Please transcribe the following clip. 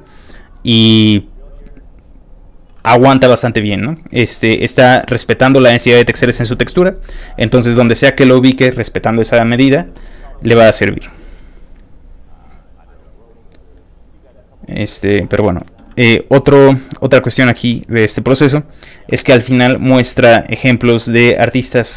y aguanta bastante bien, ¿no? Está respetando la densidad de texturas en su textura, entonces donde sea que lo ubique respetando esa medida le va a servir. Pero bueno, otra cuestión aquí de este proceso es que al final muestra ejemplos de artistas